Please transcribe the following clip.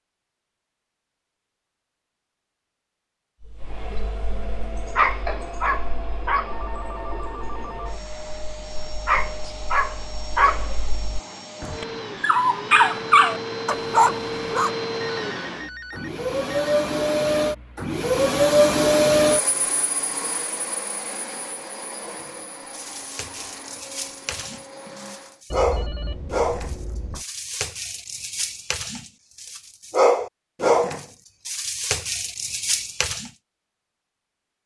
(no speech)